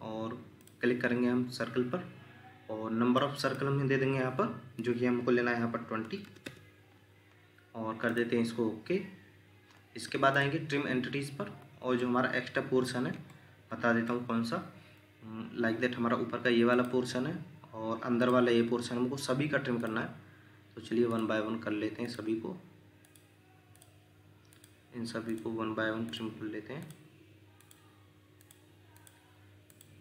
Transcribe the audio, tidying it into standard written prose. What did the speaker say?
और क्लिक करेंगे हम सर्कल पर और नंबर ऑफ सर्कल हम दे देंगे यहाँ पर, जो कि हमको लेना है यहाँ पर 20 और कर देते हैं इसको ओके। इसके बाद आएंगे ट्रिम एंटिटीज़ पर और जो हमारा एक्स्ट्रा पोर्शन है बता देता हूँ कौन सा, लाइक दैट हमारा ऊपर का ये वाला पोर्शन है और अंदर वाला ये पोर्शन हमको सभी का ट्रिम करना है। तो चलिए 1 बाय 1 कर लेते हैं सभी को, इन सभी को 1 बाय 1 ट्रिम कर लेते हैं।